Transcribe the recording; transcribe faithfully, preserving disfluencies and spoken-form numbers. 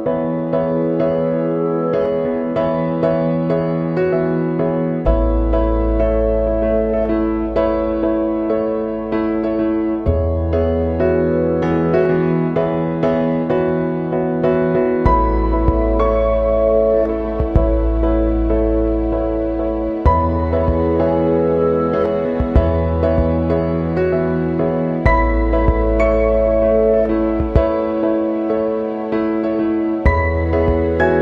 (no speech)